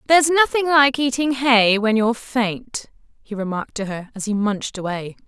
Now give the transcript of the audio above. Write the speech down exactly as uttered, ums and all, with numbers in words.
"There's nothing like eating hay when you're faint," he remarked to her as he munched away.